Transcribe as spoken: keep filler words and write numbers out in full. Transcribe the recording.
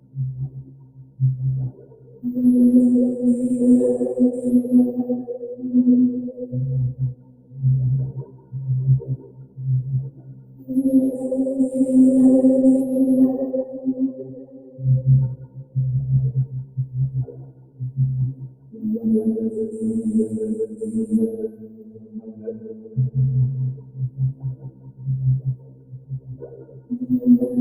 (no speech)